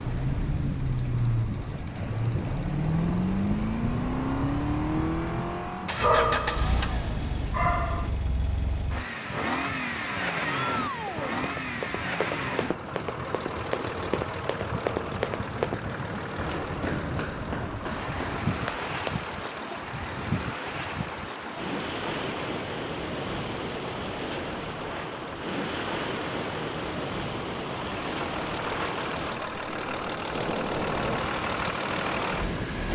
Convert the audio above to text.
(no speech)